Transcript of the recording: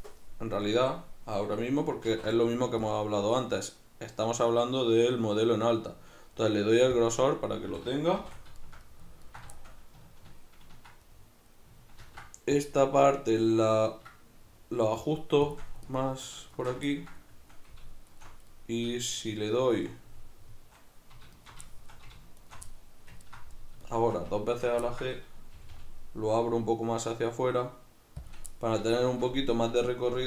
en realidad, ahora mismo, porque es lo mismo que hemos hablado antes. Estamos hablando del modelo en alta. Entonces le doy el grosor para que lo tenga. Esta parte lo ajusto más por aquí. Y si le doy ahora 2 veces a la G, lo abro un poco más hacia afuera para tener un poquito más de recorrido.